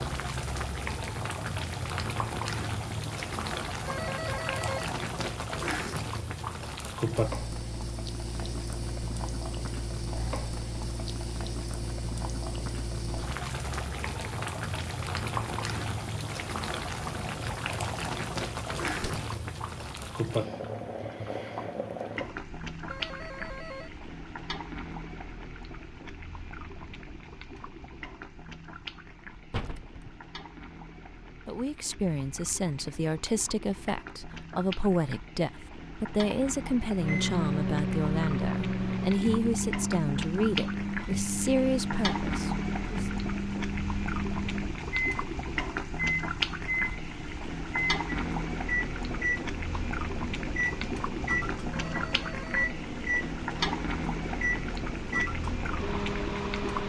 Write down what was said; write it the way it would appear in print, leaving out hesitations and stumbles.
Super. Super. But we experience a sense of the artistic effect of a poetic death. But there is a compelling charm about the Orlando, and he who sits down to read it with serious purpose.